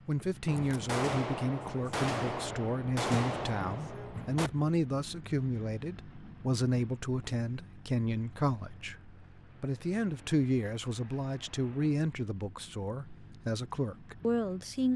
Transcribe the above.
When 15 years old, he became a clerk in a bookstore in his native town, and with money thus accumulated, was enabled to attend Kenyon College. But at the end of 2 years was obliged to re-enter the bookstore as a clerk. World seemed